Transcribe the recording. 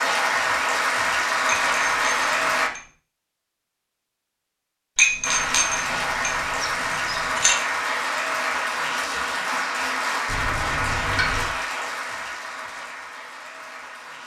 (no speech)